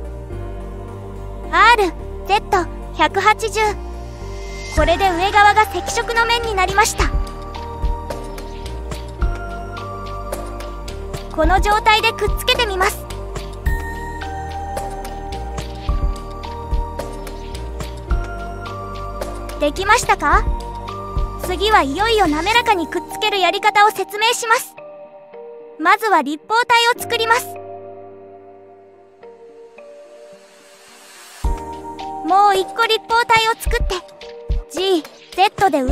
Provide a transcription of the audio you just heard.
R、Z、180。これで上側が赤色の面になりました。この状態でくっつけてみます。できましたか？次はいよいよ滑らかにくっつけるやり方を説明します。まずは立方体を作ります。もう一個立方体を作って G、Z で